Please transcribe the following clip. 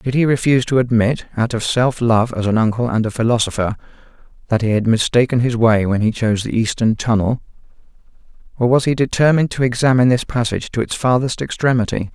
Did he refuse to admit, out of self-love as an uncle and a philosopher, that he had mistaken his way when he chose the Eastern Tunnel? Or was he determined to examine this passage to its farthest extremity?